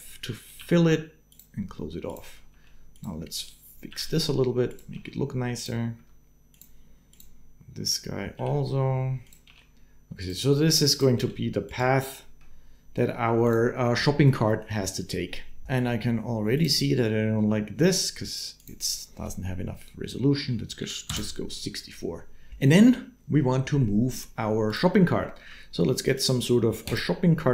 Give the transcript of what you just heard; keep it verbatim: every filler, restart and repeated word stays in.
to fill it and close it off. Now let's fix this a little bit, make it look nicer. This guy also. Okay, so this is going to be the path that our uh, shopping cart has to take. And I can already see that I don't like this because it doesn't have enough resolution. Let's just go sixty-four. And then we want to move our shopping cart. So let's get some sort of a shopping cart